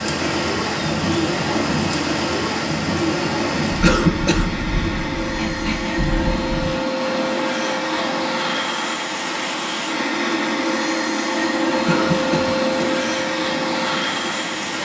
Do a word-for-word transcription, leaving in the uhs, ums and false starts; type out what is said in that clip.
(no speech)